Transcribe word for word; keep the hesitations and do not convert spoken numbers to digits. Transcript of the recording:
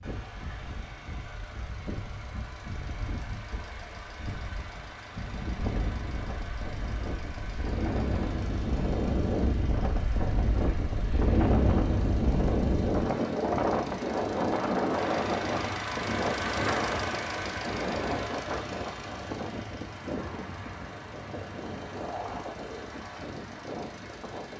(no speech)